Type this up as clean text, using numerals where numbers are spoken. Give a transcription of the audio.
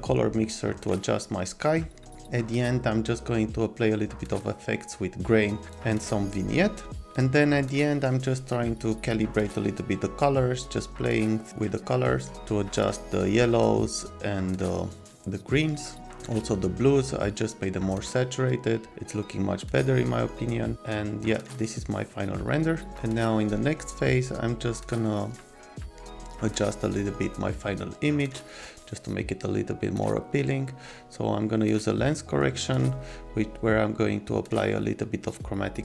color mixer to adjust my sky. At the end, I'm just going to apply a little bit of effects with grain and some vignette. And then at the end, I'm just trying to calibrate a little bit the colors, just playing with the colors to adjust the yellows and the greens. Also the blues, I just made them more saturated. It's looking much better in my opinion. And yeah, this is my final render. And now in the next phase, I'm just gonna adjust a little bit my final image just to make it a little bit more appealing. So I'm gonna use a lens correction where I'm going to apply a little bit of chromatic